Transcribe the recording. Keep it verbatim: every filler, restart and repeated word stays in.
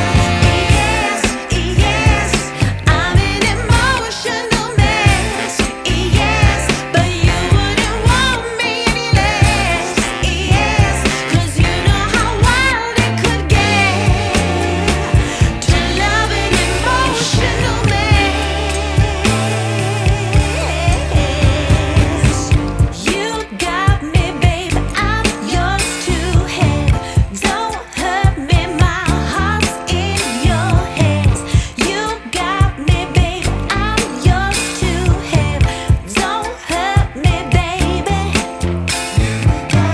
(no speech)